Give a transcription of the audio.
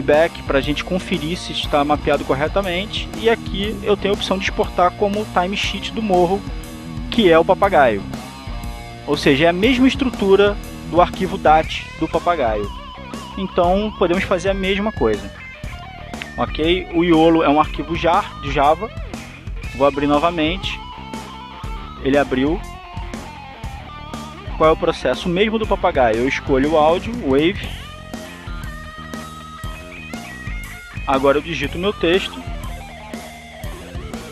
feedback para a gente conferir se está mapeado corretamente, e aqui eu tenho a opção de exportar como timesheet do morro, que é o papagaio. Ou seja, é a mesma estrutura do arquivo DAT do papagaio. Então podemos fazer a mesma coisa. Ok? O YOLO é um arquivo jar de Java. Vou abrir novamente. Ele abriu. Qual é o processo? O mesmo do papagaio. Eu escolho o áudio, Wave. Agora eu digito o meu texto.